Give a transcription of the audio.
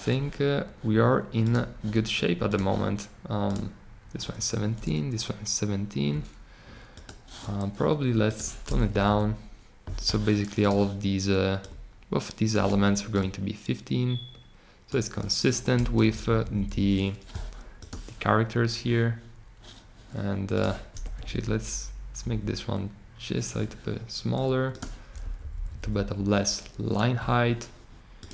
I think we are in good shape at the moment. This one is 17, this one is 17. Probably let's tone it down. So basically all of these, both these elements are going to be 15. So it's consistent with the characters here. And actually let's make this one just a little bit smaller, a little bit of less line height.